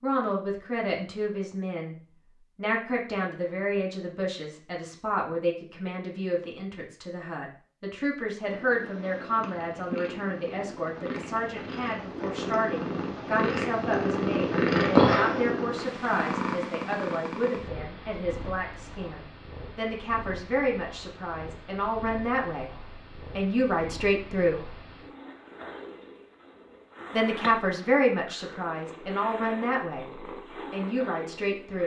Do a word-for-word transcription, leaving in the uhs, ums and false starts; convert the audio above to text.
Ronald, with Creta and two of his men, now crept down to the very edge of the bushes at a spot where they could command a view of the entrance to the hut. The troopers had heard from their comrades on the return of the escort that the sergeant had, before starting, got himself up as a neighbor, and they were not therefore surprised, as they otherwise would have been, at his black skin. Then the Kaffirs very much surprised, and all run that way, and you ride straight through. Then the Kaffirs very much surprised, and all run that way, and you ride straight through.